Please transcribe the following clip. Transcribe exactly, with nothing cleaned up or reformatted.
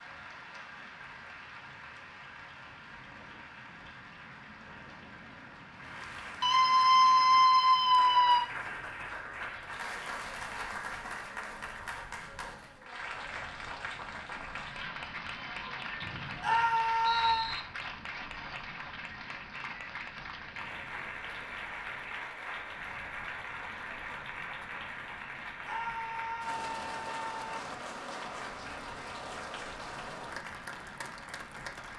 (no speech)